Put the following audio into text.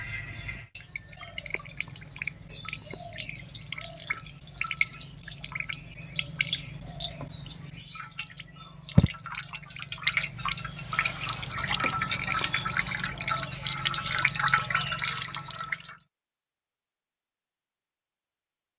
(no speech)